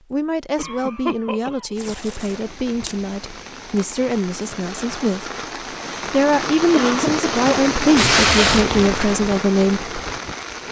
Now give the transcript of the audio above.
We might as well be in reality what we played at being tonight, Mr. and Mrs. Nelson Smith. There are even reasons why I'm pleased that you've made me a present of the name.